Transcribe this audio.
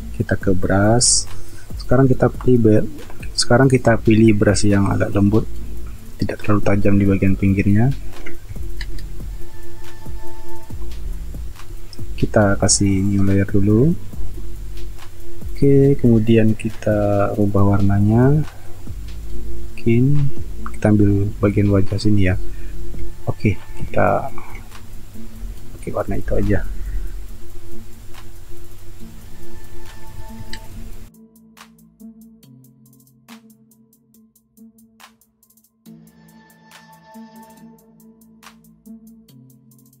kita ke brush. Sekarang kita pilih brush yang agak lembut, tidak terlalu tajam di bagian pinggirnya. Kita kasih new layer dulu. Oke, kemudian kita rubah warnanya. Kita ambil bagian wajah sini ya. Oke, kita pakai warna itu aja.